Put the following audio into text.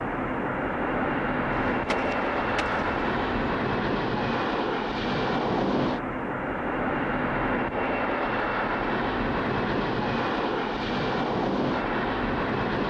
(no speech)